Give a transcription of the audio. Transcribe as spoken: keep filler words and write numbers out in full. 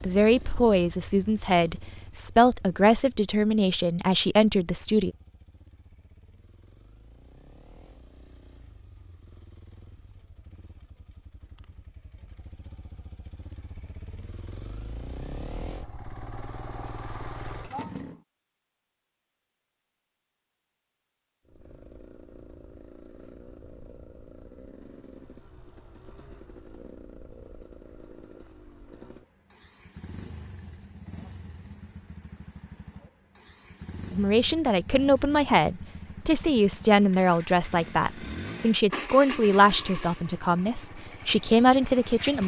The very poise of Susan's head spelt aggressive determination as she entered the studio. Admiration that I couldn't open my head to see you standing there all dressed like that. When she had scornfully lashed herself into calmness, she came out into the kitchen